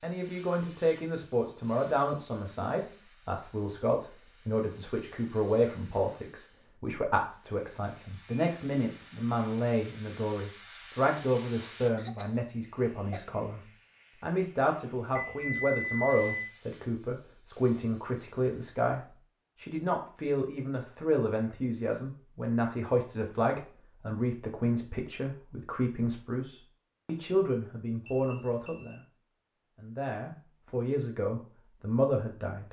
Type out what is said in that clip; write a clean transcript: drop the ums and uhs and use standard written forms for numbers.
Any of you going to take in the sports tomorrow down at Summerside? Asked Will Scott, in order to switch Cooper away from politics, which were apt to excite him. The next minute, the man lay in the dory, dragged over the stern by Nettie's grip on his collar. "I misdoubt it will have Queen's weather tomorrow," said Cooper, squinting critically at the sky. She did not feel even a thrill of enthusiasm when Natty hoisted a flag and wreathed the Queen's picture with creeping spruce. 3 children had been born and brought up there, and there, 4 years ago, the mother had died.